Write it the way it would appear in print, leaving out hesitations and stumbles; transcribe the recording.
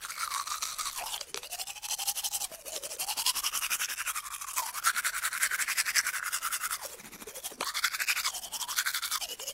(no speech)